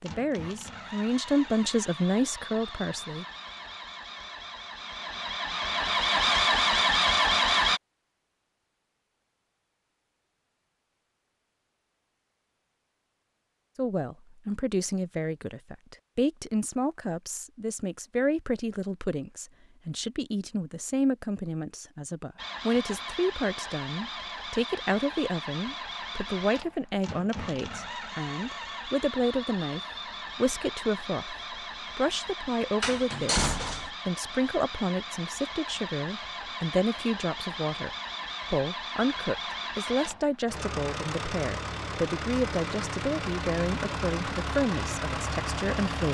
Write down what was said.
The berries, arranged on bunches of nice curled parsley, so well and producing a very good effect. Baked in small cups, this makes very pretty little puddings and should be eaten with the same accompaniments as above. When it is 3 parts done, take it out of the oven, put the white of an egg on a plate, and, with the blade of the knife, whisk it to a froth. Brush the pie over with this, then sprinkle upon it some sifted sugar and then a few drops of water. Apple, uncooked, is less digestible than the pear, the degree of digestibility varying according to the firmness of its texture and flavor.